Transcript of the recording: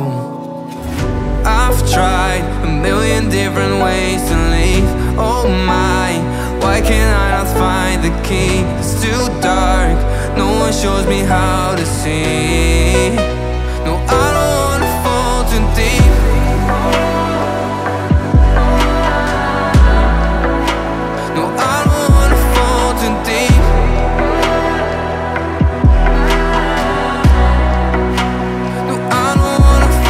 I've tried a million different ways to leave. Oh my, why can't I not find the key? It's too dark, no one shows me how to see. No, I don't wanna fall too deep. No, I don't wanna fall too deep. No, I don't wanna